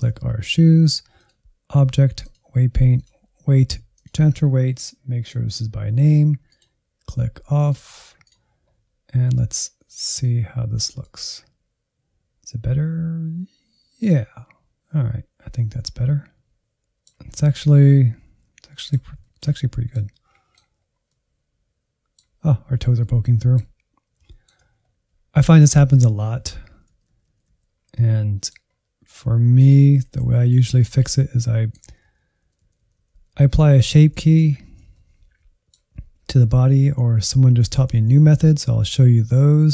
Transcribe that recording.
click our shoes, object, weight paint, weight, enter weights, make sure this is by name, click off, and let's see how this looks. Is it better? Yeah. All right, I think that's better. It's actually pretty good. Oh, our toes are poking through. I find this happens a lot. And for me, the way I usually fix it is I apply a shape key to the body, or someone just taught me a new method, so I'll show you those.